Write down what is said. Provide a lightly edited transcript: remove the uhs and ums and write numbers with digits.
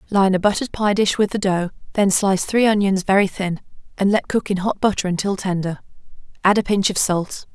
Line a buttered pie dish with the dough, then slice 3 onions very thin, and let cook in hot butter until tender. Add a pinch of salt,